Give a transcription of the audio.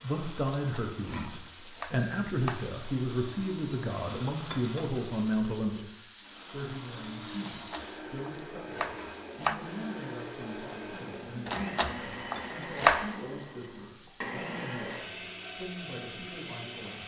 Thus died Hercules, and after his death he was received as a god amongst the immortals on Mount Olympus, where he reigned king, filled with power, and was illuminated up to his high heaven in an incense, and saw two old sisters, one in the middle, sitting by the people by Corinth,